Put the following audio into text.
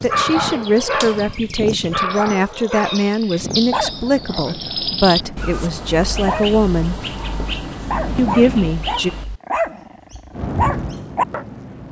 That she should risk her reputation to run after that man was inexplicable, but it was just like a woman. "You give me